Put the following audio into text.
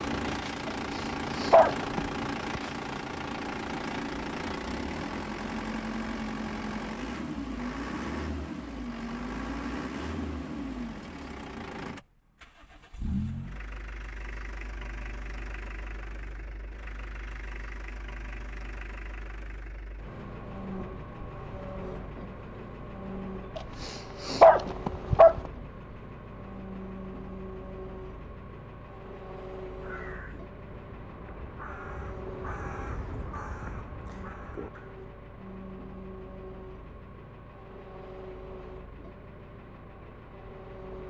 (no speech)